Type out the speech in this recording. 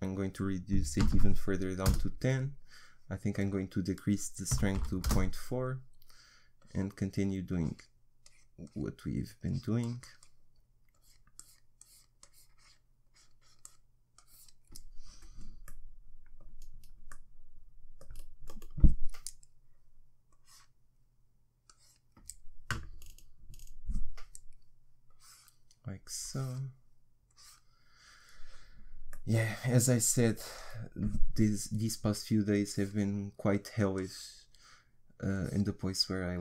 I'm going to reduce it even further down to 10. I think I'm going to decrease the strength to 0.4 and continue doing what we've been doing. Like so. Yeah, as I said, these past few days have been quite hellish in the place where I